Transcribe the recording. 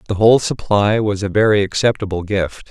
The whole supply was a very acceptable gift.